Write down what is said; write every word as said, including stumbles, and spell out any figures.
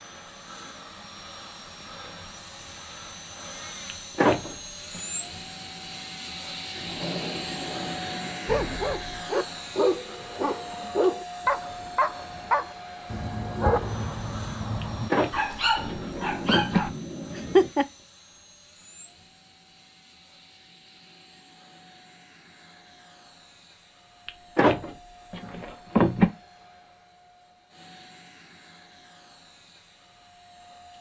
(no speech)